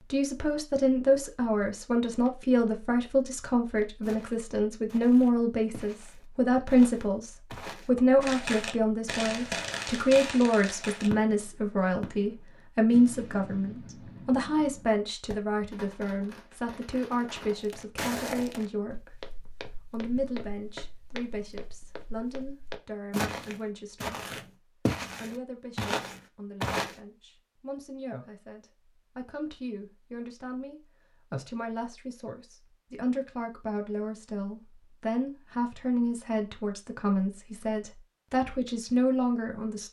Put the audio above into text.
Do you suppose that in those hours one does not feel the frightful discomfort of an existence with no moral basis, without principles, with no outlook beyond this world? To create lords was the menace of royalty, a means of government. On the highest bench to the right of the throne sat the 2 archbishops of Canterbury and York. On the middle bench, 3 bishops, London, Durham and Winchester, and the other bishops on the left bench. Monseigneur, I said, I come to you, you understand me, as to my last resource. The underclerk bowed lower still. Then, half turning his head towards the Commons, he said, That which is no longer on the